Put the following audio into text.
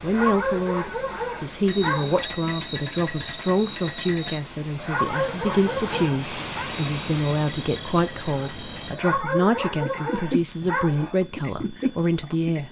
When the alkaloid is heated in a watch glass with a drop of strong sulfuric acid until the acid begins to fume and is then allowed to get quite cold, a drop of nitric acid produces a brilliant red colour, or into the air.